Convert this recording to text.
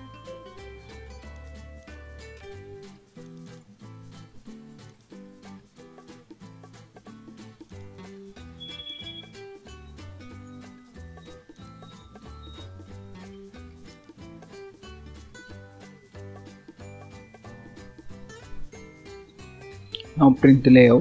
Now print the layout.